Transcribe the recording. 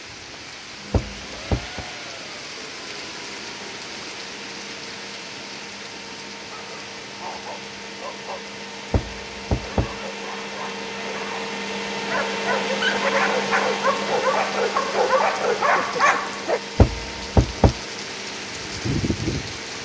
(no speech)